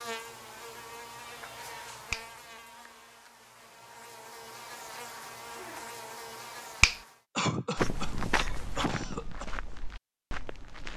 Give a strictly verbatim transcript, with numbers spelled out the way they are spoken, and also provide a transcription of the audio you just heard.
(no speech)